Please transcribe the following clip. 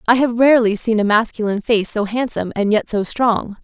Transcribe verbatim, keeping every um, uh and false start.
I have rarely seen a masculine face so handsome and yet so strong.